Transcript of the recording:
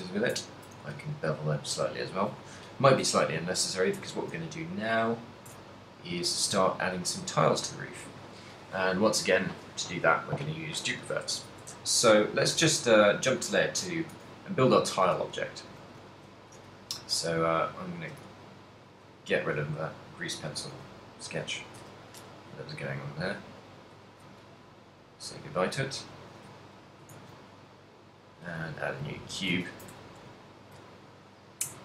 with it. I can bevel them slightly as well. Might be slightly unnecessary because what we're going to do now is start adding some tiles to the roof. And once again, to do that, we're going to use Dupliverse. So let's just jump to layer 2 and build our tile object. So I'm going to get rid of that grease pencil sketch that was going on there. Say goodbye to it. And add a new cube.